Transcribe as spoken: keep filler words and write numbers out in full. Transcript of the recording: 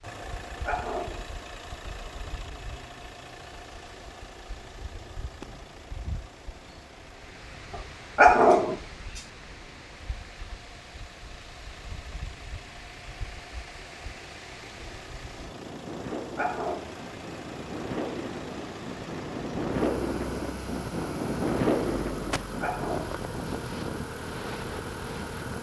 (no speech)